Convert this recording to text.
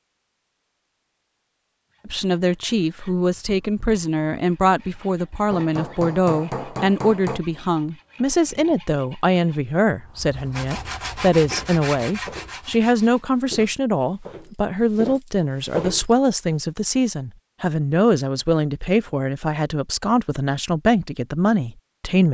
Of their chief, who was taken prisoner and brought before the Parliament of Bordeaux and ordered to be hung. Mrs. Innitt, though, I envy her, said Henriette. That is, in a way. She has no conversation at all, but her little dinners are the swellest things of the season. Heaven knows I was willing to pay for it if I had to abscond with the National Bank to get the money.